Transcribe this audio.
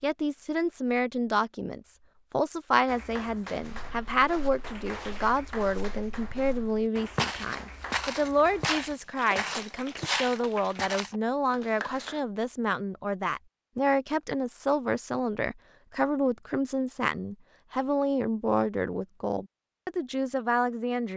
Yet these hidden Samaritan documents, falsified as they had been, have had a work to do for God's word within comparatively recent time. But the Lord Jesus Christ had come to show the world that it was no longer a question of this mountain or that. They are kept in a silver cylinder, covered with crimson satin, heavily embroidered with gold. The Jews of Alexandria